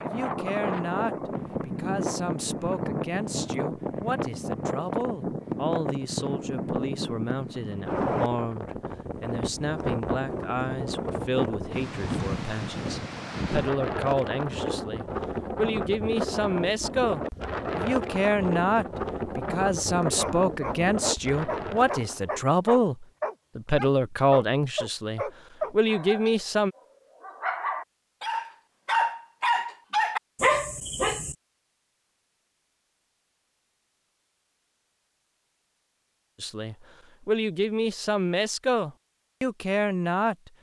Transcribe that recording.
If you care not, because some spoke against you, what is the trouble? All these soldier police were mounted and armed, and their snapping black eyes were filled with hatred for Apaches. The peddler called anxiously, "Will you give me some mezcal?" If you care not, because some spoke against you, what is the trouble? The peddler called anxiously, "Will you give me some..." Will you give me some mezcal? You care not,